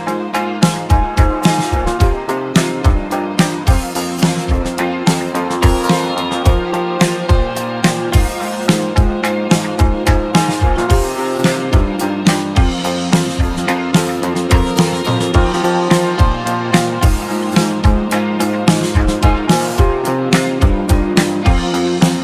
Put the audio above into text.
(no speech)